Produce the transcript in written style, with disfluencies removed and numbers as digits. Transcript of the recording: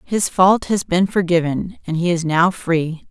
His fault has been forgiven, and he is now free.